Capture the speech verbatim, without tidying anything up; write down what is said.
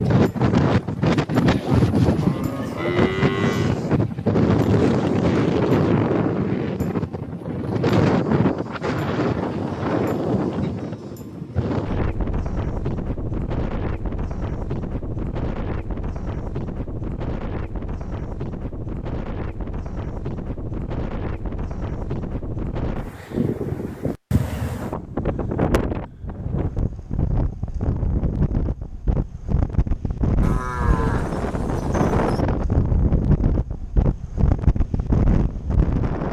(no speech)